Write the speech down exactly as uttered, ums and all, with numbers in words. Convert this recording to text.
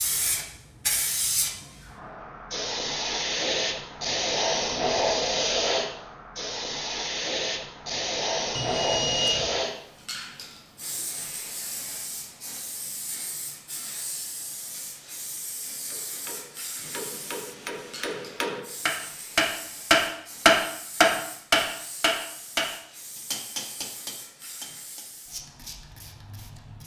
(no speech)